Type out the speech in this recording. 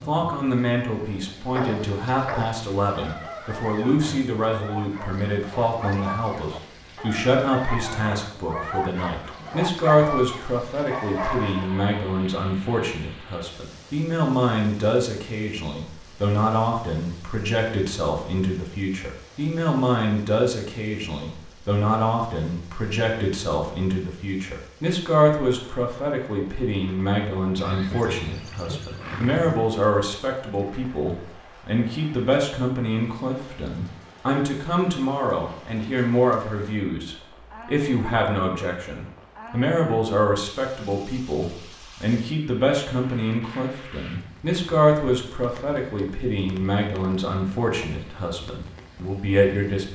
The clock on the mantelpiece pointed to 11:30 before Lucy the Resolute permitted Falkland the Helpless to shut up his task book for the night. Miss Garth was prophetically pitying Magdalen's unfortunate husband. Female mind does occasionally, though not often, project itself into the future. Female mind does occasionally, though not often, project itself into the future. Miss Garth was prophetically pitying Magdalen's unfortunate husband. The Marrables are respectable people and keep the best company in Clifton. I'm to come tomorrow and hear more of her views, if you have no objection. The Marrables are respectable people and keep the best company in Clifton. Miss Garth was prophetically pitying Magdalen's unfortunate husband. Will be at your disposal.